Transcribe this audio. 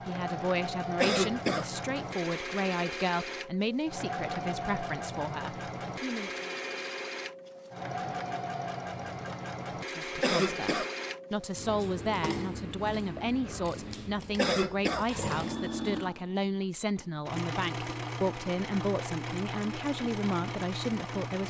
He had a boyish admiration for the straightforward, grey-eyed girl and made no secret of his preference for her. Not a soul was there, not a dwelling of any sort, nothing but the great ice house that stood like a lonely sentinel on the bank. Walked in and bought something and casually remarked that I shouldn't have thought there was